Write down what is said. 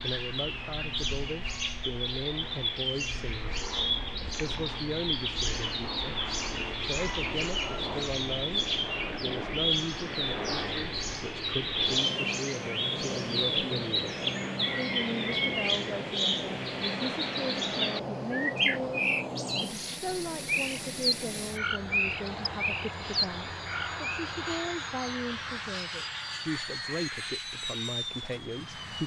In a remote part of the building, there were men and boys singing. This was the only disturbing feature. So as the gamut was still unknown, there was no music in the classroom which could be agreeable to the European ear. Even Mr. Bell waking us up, we visited a crowd with many tears. It was so like one of the dear generals when he was going to have a bit of the gun, but we should always value and preserve it. Used a great effect upon my companions, who